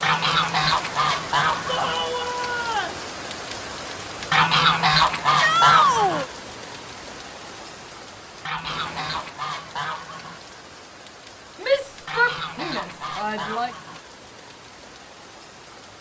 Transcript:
No! Mr. Penis, I'd like